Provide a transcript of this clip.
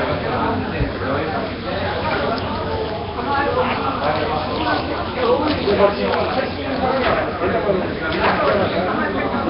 (no speech)